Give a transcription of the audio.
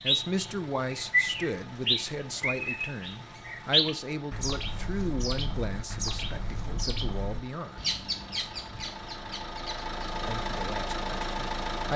As Mr. Weiss stood with his head slightly turned, I was able to look through one glass of his spectacles at the wall beyond.